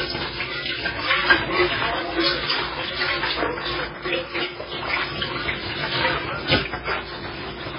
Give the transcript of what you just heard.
(no speech)